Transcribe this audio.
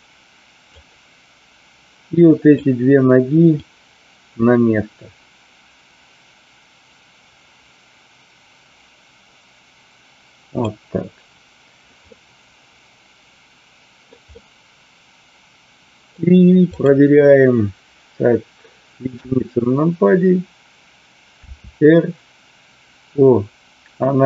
И вот эти две ноги на место. Вот так. И проверяем так, единица на нампаде. R. О, она